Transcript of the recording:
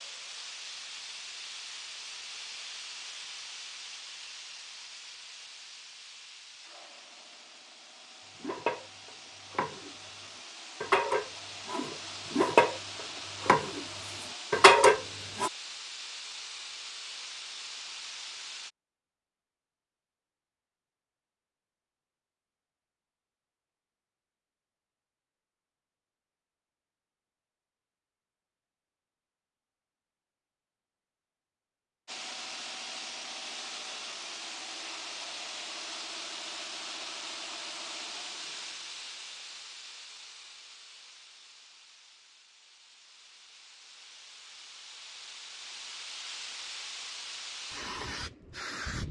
(no speech)